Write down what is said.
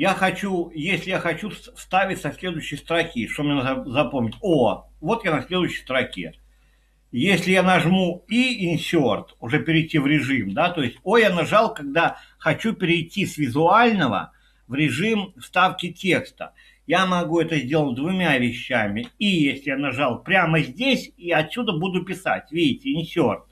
Если я хочу вставить со следующей строки, что мне надо запомнить? Вот я на следующей строке. Если я нажму и insert, уже перейти в режим, да, то есть я нажал, когда хочу перейти с визуального в режим вставки текста. Я могу это сделать двумя вещами. И если я нажал прямо здесь, и отсюда буду писать, видите, insert.